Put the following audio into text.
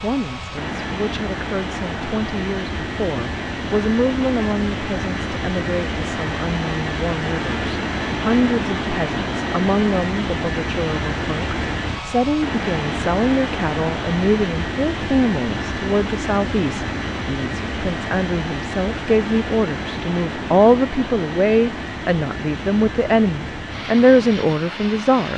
One instance, which had occurred some 20 years before, was a movement among the peasants to emigrate to some unknown warm rivers. Hundreds of peasants, among them the Bogucharovo folk, suddenly began selling their cattle and moving in whole families toward the southeast, and Prince Andrew himself gave me orders to move all the people away and not leave them with the enemy. And there is an order from the Tsar